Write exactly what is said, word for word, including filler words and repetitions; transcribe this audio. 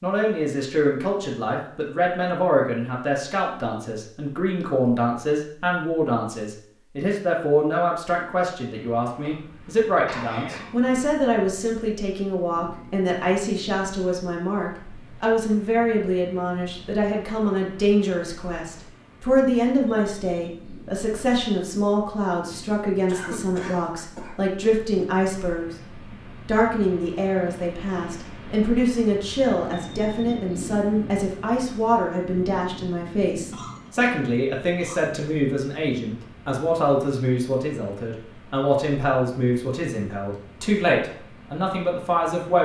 Not only is this true in cultured life, but Red Men of Oregon have their scalp dances, and green corn dances, and war dances. It is therefore no abstract question that you ask me, is it right to dance? When I said that I was simply taking a walk, and that icy Shasta was my mark, I was invariably admonished that I had come on a dangerous quest. Toward the end of my stay, a succession of small clouds struck against the summit rocks, like drifting icebergs, darkening the air as they passed, and producing a chill as definite and sudden as if ice water had been dashed in my face. Secondly, a thing is said to move as an agent, as what alters moves what is altered, and what impels moves what is impelled. Too late, and nothing but the fires of woe